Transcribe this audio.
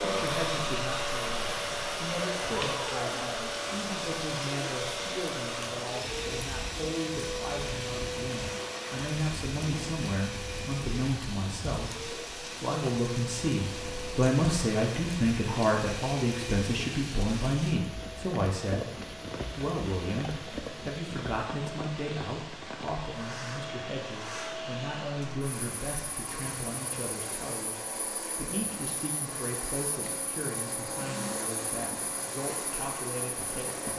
I may have some money somewhere, must have known to myself. So I will look and see. Though I must say I do think it hard that all the expenses should be borne by me. So I said, well, William, have you forgotten it's my day out? Hawthorne and Mr. Hedges were not only doing their best to trample on each other's toes, but each was seeking for a place of security and consignment where their best results calculated to take